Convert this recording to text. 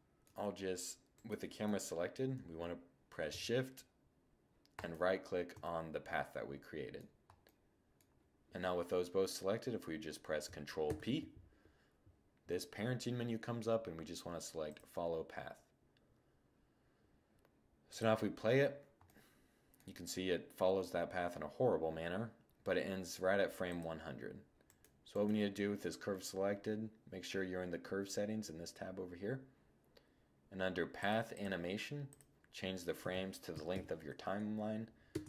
I'll just, with the camera selected, we want to press Shift and right click on the path that we created. And now with those both selected, if we just press Control P, this parenting menu comes up and we just want to select follow path. So now if we play it, you can see it follows that path in a horrible manner, but it ends right at frame 100. So what we need to do with this curve selected, make sure you're in the curve settings in this tab over here. And under path animation, change the frames to the length of your timeline.